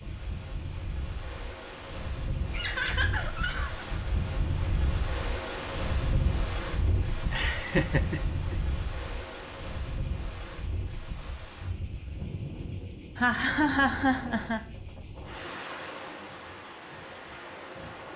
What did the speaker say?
(no speech)